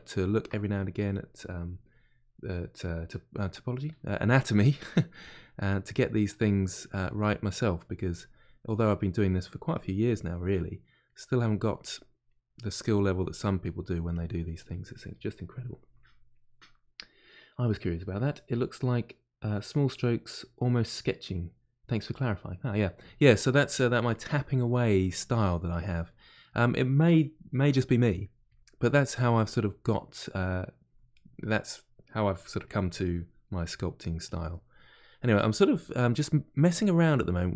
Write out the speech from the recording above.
to look every now and again at topology, anatomy, to get these things right myself, because although I've been doing this for quite a few years now, really, still haven't got the skill level that some people do when they do these things. It's just incredible. I was curious about that. It looks like small strokes, almost sketching. Thanks for clarifying. Ah, yeah. So that's that my tapping away style that I have. It may just be me, but that's how I've sort of got. That's how I've sort of come to my sculpting style. Anyway, I'm sort of just messing around at the moment